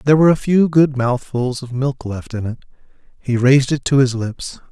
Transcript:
There were a few good mouthfuls of milk left in it. He raised it to his lips.